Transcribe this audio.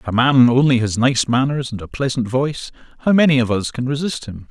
A man only has nice manners and a pleasant voice, how many of us can resist him?